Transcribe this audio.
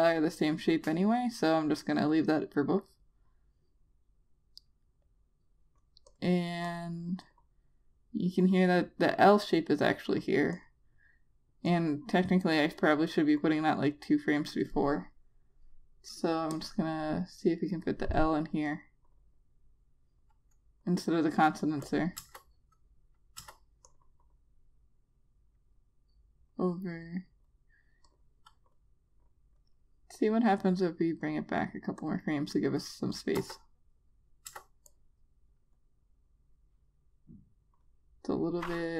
I have the same shape anyway, so I'm just gonna leave that for both. And you can hear that the L shape is actually here. And technically I probably should be putting that like 2 frames before. So I'm just gonna see if we can fit the L in here instead of the consonants there. Over. See what happens if we bring it back a couple more frames to give us some space. It's a little bit